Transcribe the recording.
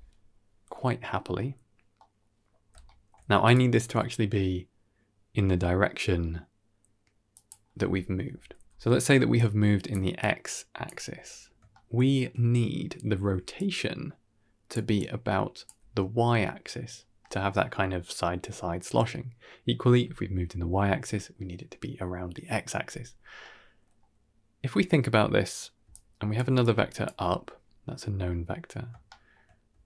quite happily. Now I need this to actually be in the direction that we've moved. So let's say that we have moved in the x-axis. We need the rotation to be about the y-axis to have that kind of side-to-side sloshing. Equally, if we've moved in the y-axis, we need it to be around the x-axis. If we think about this, and we have another vector up, that's a known vector,